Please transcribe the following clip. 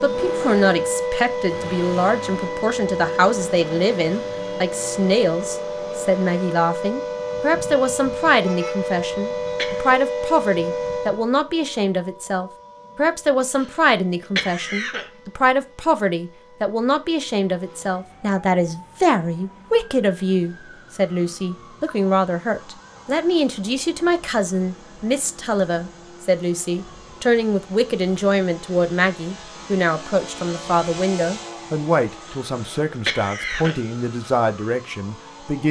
But people are not expected to be large in proportion to the houses they live in, like snails, said Maggie, laughing. Perhaps there was some pride in the confession, the pride of poverty that will not be ashamed of itself. Perhaps there was some pride in the confession, the pride of poverty that will not be ashamed of itself. Now that is very wicked of you, said Lucy, looking rather hurt. Let me introduce you to my cousin, Miss Tulliver, said Lucy, turning with wicked enjoyment toward Maggie, who now approached from the farther window. And wait till some circumstance pointing in the desired direction begins.